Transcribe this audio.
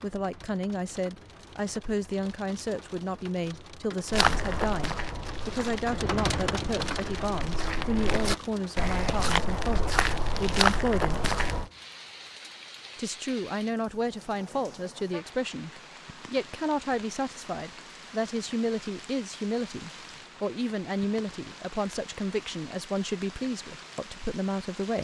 With a light cunning, I said, I suppose the unkind search would not be made till the servants had dined, because I doubted not that the clerk Betty Barnes, who knew all the corners of my apartment and closets, would be employed in it. 'Tis true, I know not where to find fault as to the expression, yet cannot I be satisfied that his humility is humility, or even an humility upon such conviction as one should be pleased with, ought to put them out of the way.